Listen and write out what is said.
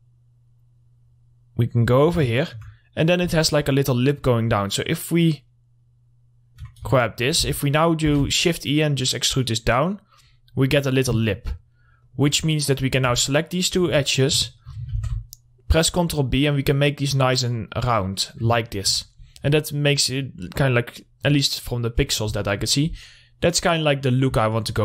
we can go over here, and then it has like a little lip going down. So if we grab this, if we now do Shift E and just extrude this down, we get a little lip, which means that we can now select these two edges, press Ctrl B, and we can make these nice and round like this. And that makes it kind of like, at least from the pixels that I can see, that's kind of like the look I want to go